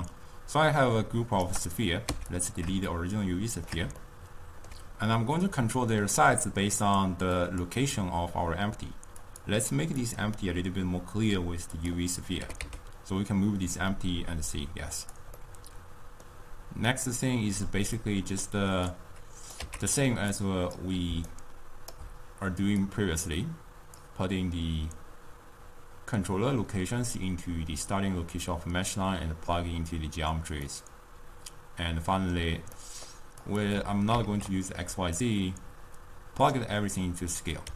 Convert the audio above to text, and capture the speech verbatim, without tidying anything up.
So I have a group of sphere. Let's delete the original U V sphere. And I'm going to control their size based on the location of our empty. Let's make this empty a little bit more clear with the U V sphere. So we can move this empty and see, yes. Next thing is basically just uh, the same as uh, we are doing previously, putting the controller locations into the starting location of mesh line and plug into the geometries. And finally, where I'm not going to use X Y Z, plug everything into scale.